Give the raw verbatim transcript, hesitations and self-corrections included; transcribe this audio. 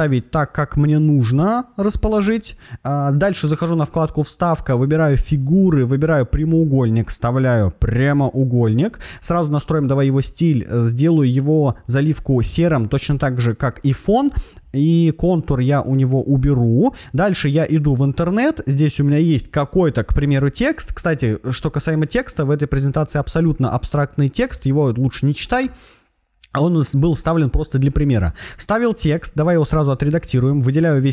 ставить так, как мне нужно расположить. Дальше захожу на вкладку «Вставка», выбираю фигуры, выбираю прямоугольник, вставляю прямоугольник. Сразу настроим давай его стиль, сделаю его заливку серым, точно так же, как и фон. И контур я у него уберу. Дальше я иду в интернет. Здесь у меня есть какой-то, к примеру, текст. Кстати, что касаемо текста, в этой презентации абсолютно абстрактный текст. Его лучше не читай. Он был вставлен просто для примера. Вставил текст. Давай его сразу отредактируем. Выделяю весь